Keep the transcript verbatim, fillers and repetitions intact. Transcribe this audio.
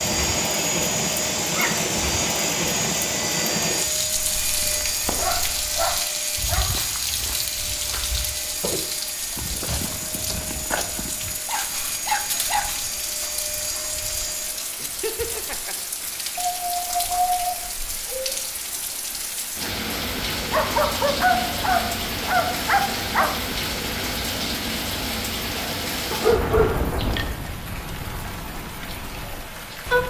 (no speech)